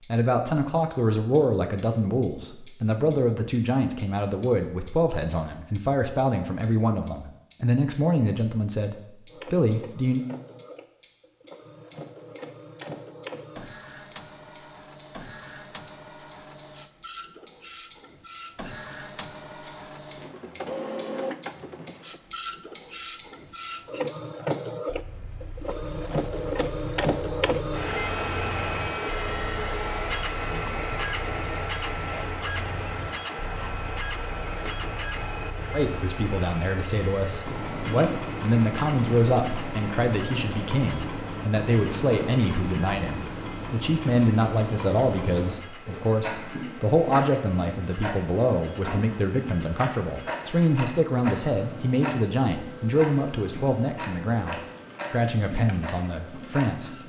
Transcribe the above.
At about 10 o'clock there was a roar like a dozen wolves, and the brother of the two giants came out of the wood with 12 heads on him, and fire spouting from every one of them. And the next morning the gentleman said, "Billy, do you..." Right, there's people down there to say to us, "What?" And then the commons rose up and cried that he should be king, and that they would slay any who denied him. The chief man did not like this at all because, of course, the whole object in life of the people below was to make their victims uncomfortable. Swinging his stick around his head, he made for the giant and drove him up to his 12 necks in the ground, scratching a pens on the France